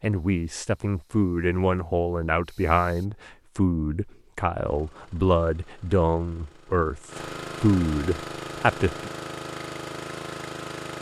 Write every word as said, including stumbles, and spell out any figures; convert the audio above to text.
and we stuffing food in one hole and out behind. Food, Kyle, blood, dung, earth, food. Have to